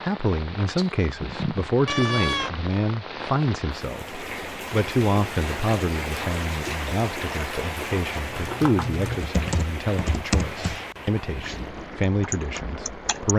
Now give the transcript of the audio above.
Happily, in some cases, before too late, the man finds himself, but too often the poverty of the family and the obstacles to education preclude the exercise of intelligent choice, imitation, family traditions,